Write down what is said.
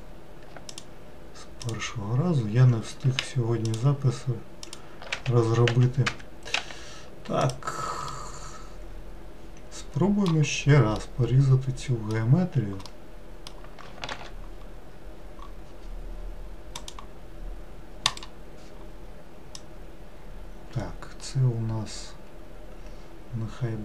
з першого разу. Я не встиг сьогодні записи розробити. Так, спробуємо ще раз порізати цю геометрію. Так, це у нас нехай